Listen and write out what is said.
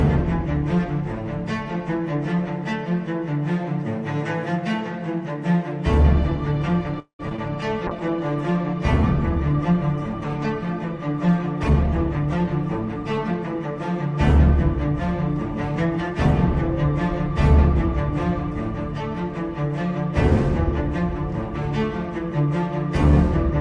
(no speech)